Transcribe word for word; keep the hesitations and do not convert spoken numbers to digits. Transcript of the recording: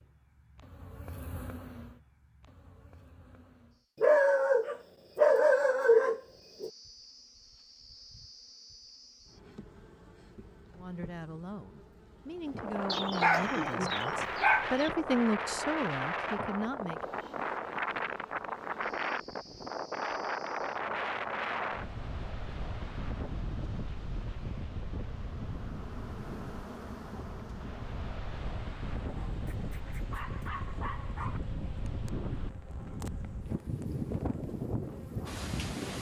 Wandered out alone, meaning to go only a little distance, but everything looked so right he could not make it.